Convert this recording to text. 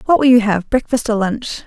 What will you have, breakfast or lunch?